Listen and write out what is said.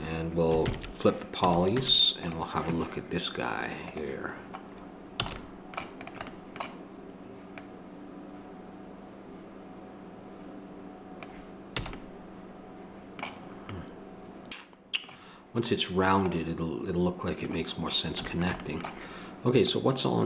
And we'll flip the polys and we'll have a look at this guy here. Once it's rounded, it'll look like it makes more sense connecting. Okay, so what's on